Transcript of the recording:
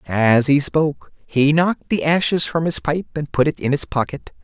As he spoke, he knocked the ashes from his pipe and put it in his pocket.